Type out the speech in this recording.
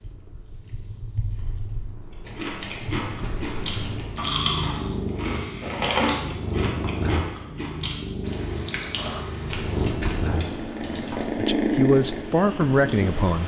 He was far from reckoning upon